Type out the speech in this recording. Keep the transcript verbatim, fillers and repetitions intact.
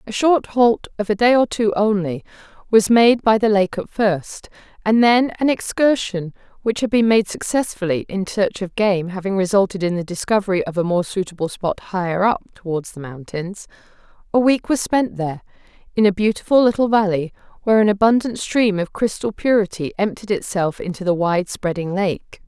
A short halt of a day or two only was made by the lake at first, and then an excursion which had been made successfully in search of game, having resulted in the discovery of a more suitable spot higher up towards the mountains. A week was spent there, in a beautiful little valley where an abundant stream of crystal purity emptied itself into the wide-spreading lake.